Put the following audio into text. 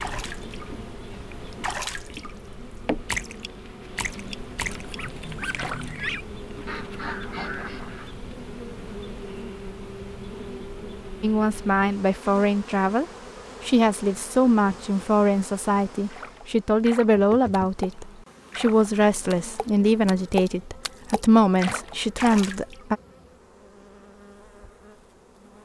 One's mind by foreign travel. She has lived so much in foreign society. She told Isabel all about it. She was restless and even agitated. At moments she trembled.